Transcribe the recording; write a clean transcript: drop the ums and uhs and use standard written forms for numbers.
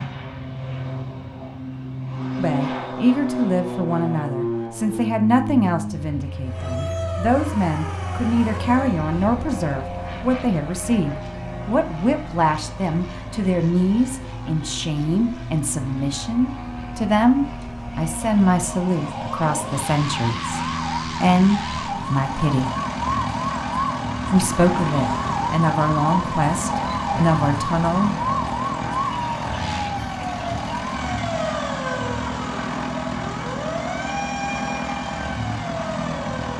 Eager to live for one another, since they had nothing else to vindicate them. Those men could neither carry on nor preserve what they had received. What whip lashed them to their knees in shame and submission? To them, I send my salute across the centuries, and my pity. We spoke of it, and of our long quest, and of our tunnel,